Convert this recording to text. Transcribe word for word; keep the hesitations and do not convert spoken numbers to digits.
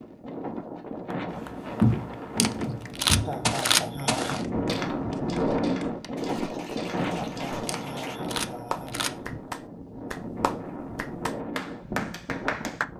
(no speech)